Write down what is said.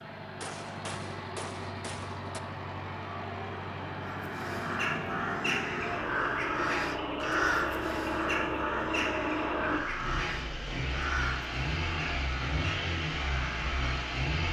(no speech)